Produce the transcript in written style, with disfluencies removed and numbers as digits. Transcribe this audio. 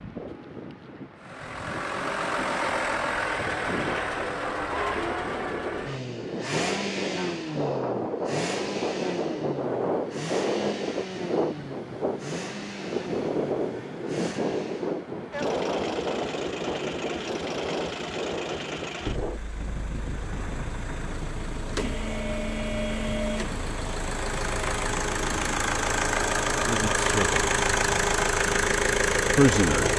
Prisoner.